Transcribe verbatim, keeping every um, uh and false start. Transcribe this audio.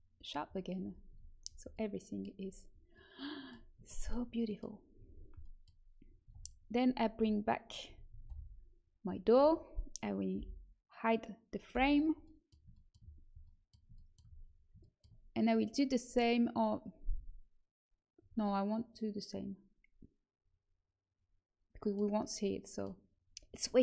shop again. So everything is so beautiful. Then I bring back my door. I will hide the frame. And I will do the same, or no, I won't do the same because we won't see it, so it's way